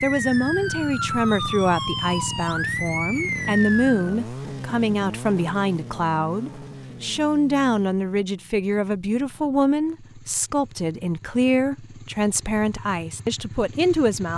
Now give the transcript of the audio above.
There was a momentary tremor throughout the icebound form, and the moon, coming out from behind a cloud, shone down on the rigid figure of a beautiful woman, sculpted in clear, transparent ice, to put into his mouth.